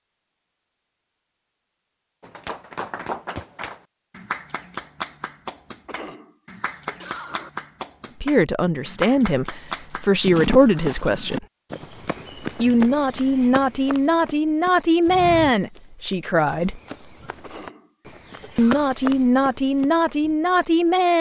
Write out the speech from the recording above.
Appeared to understand him, for she retorted his question. "You naughty, naughty, naughty, naughty man!" she cried. "Naughty, naughty, naughty, naughty man!"